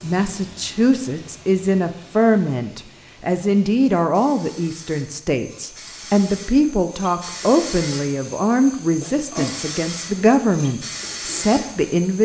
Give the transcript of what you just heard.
Massachusetts is in a ferment, as indeed are all the eastern states, and the people talk openly of armed resistance against the government. Set the